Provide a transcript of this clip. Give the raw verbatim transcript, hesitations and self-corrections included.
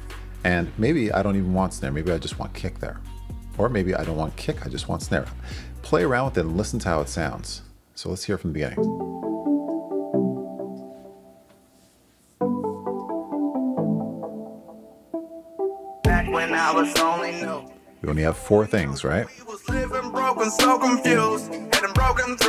And maybe I don't even want snare. Maybe I just want kick there. Or maybe I don't want kick, I just want snare. Play around with it and listen to how it sounds. So let's hear it from the beginning. Back when I was only new. We only have four things, right?